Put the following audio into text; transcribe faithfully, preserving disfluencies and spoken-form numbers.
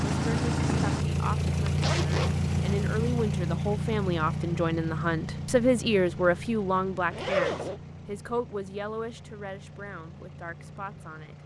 Sturgis, Kentucky, often went wandering, and in early winter the whole family often joined in the hunt. Of his ears were a few long black hairs. His coat was yellowish to reddish brown with dark spots on it.